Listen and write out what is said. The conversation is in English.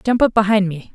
Jump up behind me.